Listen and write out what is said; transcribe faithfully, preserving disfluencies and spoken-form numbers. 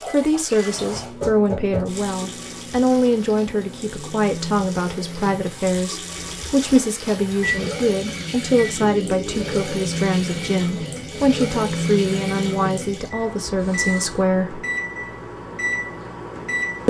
For these services, Berwin paid her well, and only enjoined her to keep a quiet tongue about his private affairs, which Missus Kebby usually did, until excited by two copious drams of gin, when she talked freely and unwisely to all the servants in the square.